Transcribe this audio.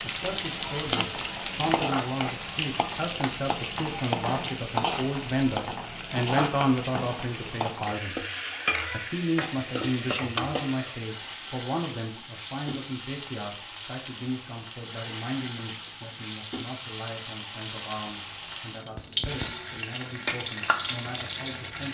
Such is cordwood, sauntering along the street, helped himself to fruit from the basket of an old vendor, and went on without offering to pay a farthing. My feelings must have been written large on my face, for one of them, a fine looking patriarch, tried to give me comfort by reminding me that we must not rely upon strength of arm, and that our spirit should never be broken, no matter how distant